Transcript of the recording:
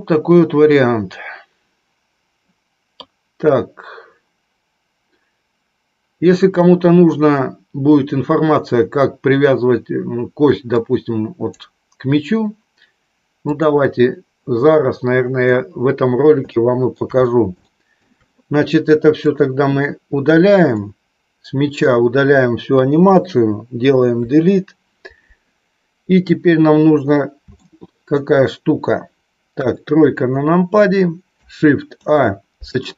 Такой вот вариант. Так. Если кому-то нужна будет информация, как привязывать кость, допустим, вот к мячу, ну давайте зараз, наверное, я в этом ролике вам и покажу. Значит, это все тогда мы удаляем. С мяча удаляем всю анимацию, делаем delete. И теперь нам нужна какая штука. Так, тройка на нампаде, Shift-A, сочетание.